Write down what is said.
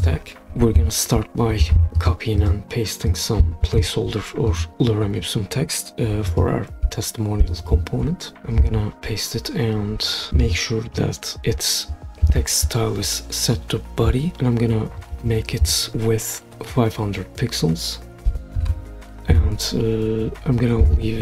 stack. We're gonna start by copying and pasting some placeholder or lorem ipsum text for our testimonial component. I'm gonna paste it and make sure that its text style is set to body, and I'm gonna make its width 500 pixels, and I'm gonna leave